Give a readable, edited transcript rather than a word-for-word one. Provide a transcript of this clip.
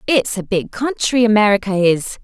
It's a big country, America is.